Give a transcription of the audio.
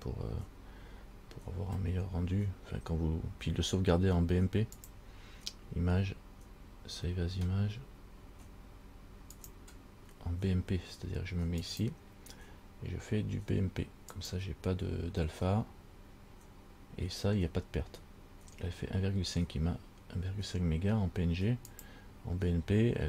pour avoir un meilleur rendu. Enfin, puis le sauvegarder en BMP, image, save as image, en BMP, c'est-à-dire que je me mets ici et je fais du BMP, comme ça j'ai pas d'alpha et ça il n'y a pas de perte. Elle fait 1,5 mégas en PNG, en BMP